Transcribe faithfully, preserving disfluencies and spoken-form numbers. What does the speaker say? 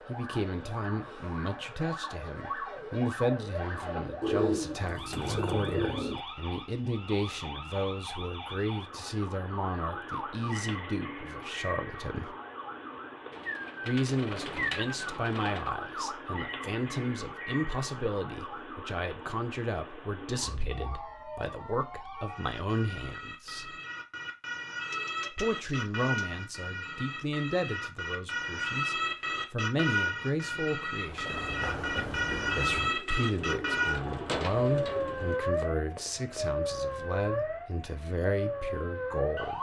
He became in time much attached to him, and defended him from the jealous attacks of his courtiers, and the indignation of those who were grieved to see their monarch the easy dupe of a charlatan. Reason was convinced by my eyes, and the phantoms of impossibility which I had conjured up were dissipated by the work of my own hands. Poetry and romance are deeply indebted to the Rosicrucians for many a graceful creation. This repeatedly experimented alone and converted six ounces of lead into very pure gold.